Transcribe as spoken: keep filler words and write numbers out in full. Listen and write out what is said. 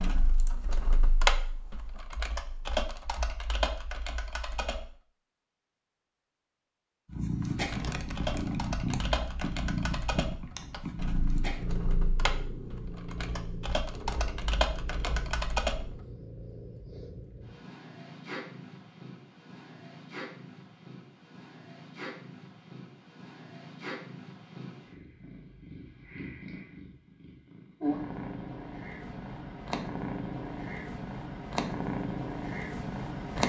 (no speech)